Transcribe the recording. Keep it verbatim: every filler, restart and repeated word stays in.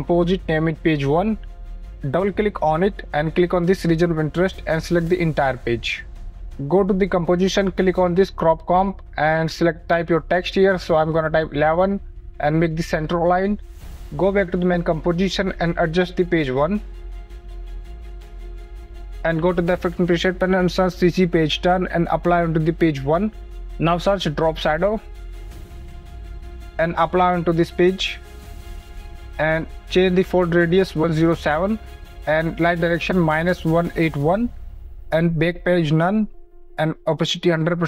Composite, name it page one. Double click on it and click on this region of interest and select the entire page. Go to the composition, click on this crop comp and select type your text here. So I'm gonna type eleven and make the center line. Go back to the main composition and adjust the page one. And go to the effect and preset panel and search C C page turn and apply onto the page one. Now search drop shadow and apply onto this page and change the fold radius one oh seven and light direction minus one eighty-one and back page none and opacity one hundred percent.